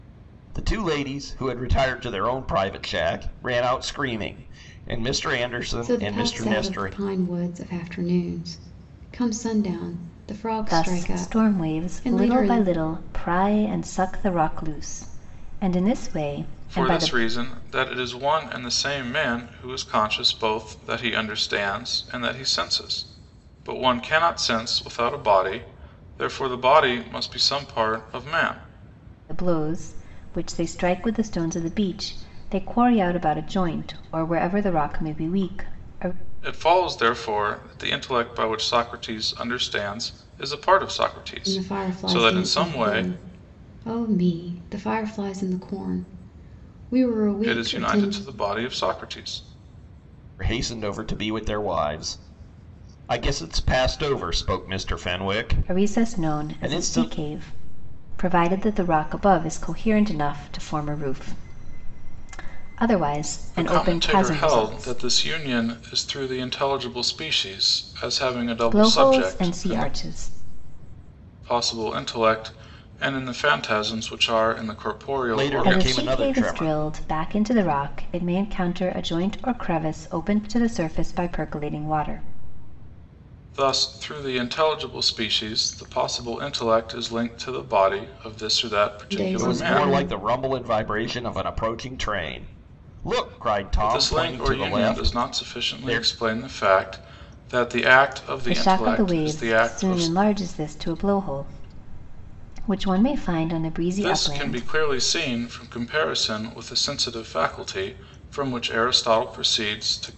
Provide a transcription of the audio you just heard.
The two ladies, who had retired to their own private shack, ran out screaming, and Mr. Anderson and Mr. Nestor. Of the pine woods of afternoons. Come sundown, the frogs strike up. Storm waves, little by little, pry and suck the rock loose, and in this way. For this reason, that it is one and the same man who is conscious both that he understands and that he senses. But one cannot sense without a body, therefore the body must be some part of man. The blows, which they strike with the stones of the beach, they quarry out about a joint, or wherever the rock may be weak. It follows, therefore, that the intellect by which Socrates understands is a part of Socrates, so that in some way... Oh me, the fireflies in the corn. We were a week it is united to the body of Socrates. Hastened over to be with their wives. I guess it's passed over, spoke Mr. Fenwick. A recess known as a sea cave, provided that the rock above is coherent enough to form a roof. Otherwise, an open chasm held that this union is through the intelligible species, as having a double subject and sea arches, possible intellect, and in the phantasms which are in the corporeal organs. As the sea cave is drilled back into the rock, it may encounter a joint or crevice opened to the surface by percolating water. Thus, through the intelligible species, the possible intellect is linked to the body of this or that particular man. It was more like the rumble and vibration of an approaching train. Look, cried Tom, this link or union does not sufficiently explain the fact that the act of the intellect is the act soon enlarges this to a blowhole, which one may find on a breezy upland. This can be clearly seen from comparison with the sensitive faculty, from which Aristotle proceeds to